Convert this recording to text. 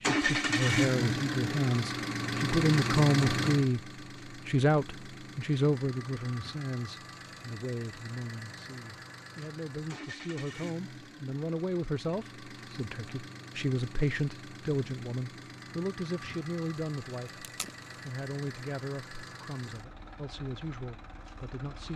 She twisted her hair with eager hands. She put in the comb with glee. She's out, and she's over the glittering sands and away to the moaning sea. He had no business to steal her comb and then run away with herself, said Turkey. She was a patient, diligent woman who looked as if she had nearly done with life and had only to gather up crumbs of it. Elsie, as usual, but did not see